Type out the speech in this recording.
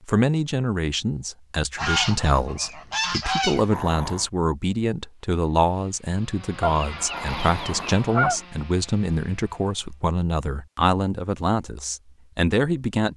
For many generations, as tradition tells, the people of Atlantis were obedient to the laws and to the gods, and practiced gentleness and wisdom in their intercourse with one another. Island of Atlantis. And there he begat